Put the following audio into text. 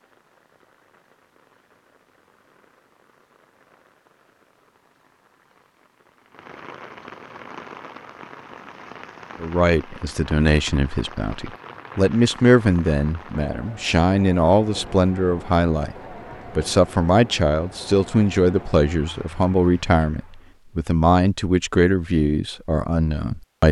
Right as the donation of his bounty. Let Miss Mirvan then, madam, shine in all the splendor of high life, but suffer my child still to enjoy the pleasures of humble retirement, with a mind to which greater views are unknown.